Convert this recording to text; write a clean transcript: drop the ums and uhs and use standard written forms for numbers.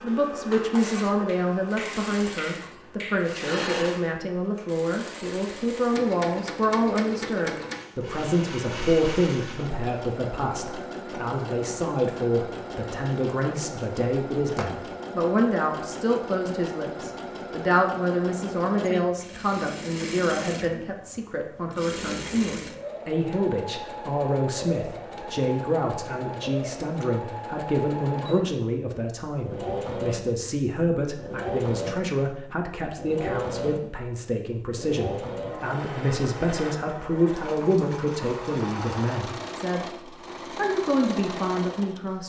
The books which Mrs. Armadale had left behind her, the furniture, the old matting on the floor, the old paper on the walls, were all undisturbed. The present was a poor thing compared with the past, and they sighed for the tender grace of a day that is dead. But one doubt still closed his lips, the doubt whether Mrs. Armadale's conduct in Madeira had been kept secret on her return to England. A. Hilditch, R.O. Smith, J. Grout, and G. Standring had given ungrudgingly of their time. Mr. C. Herbert, acting as treasurer, had kept the accounts with painstaking precision, and Mrs. Besant had proved how a woman could take the lead of men. Said, "Are you going to be fond of me, Cross